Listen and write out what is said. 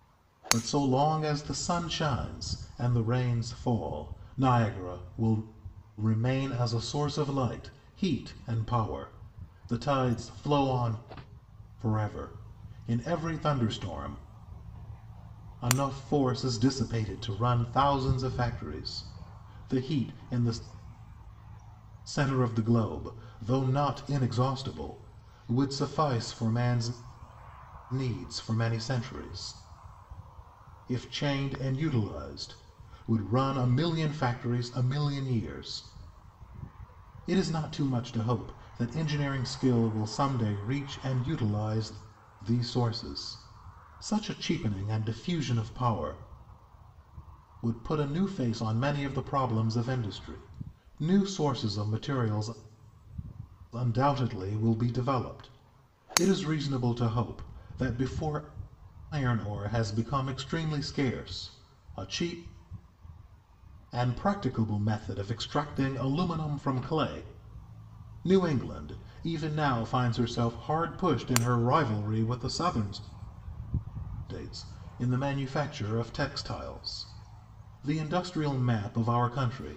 But so long as the sun shines and the rains fall, Niagara will remain as a source of light, heat, and power. The tides flow on forever. In every thunderstorm, enough force is dissipated to run thousands of factories. The heat in the center of the globe, though not inexhaustible, would suffice for man's needs for many centuries. If chained and utilized, would run 1,000,000 factories 1,000,000 years. It is not too much to hope that engineering skill will someday reach and utilize these sources. Such a cheapening and diffusion of power would put a new face on many of the problems of industry. New sources of materials undoubtedly will be developed. It is reasonable to hope that before iron ore has become extremely scarce, a cheap and practicable method of extracting aluminum from clay. New England even now finds herself hard pushed in her rivalry with the southern states in the manufacture of textiles. The industrial map of our country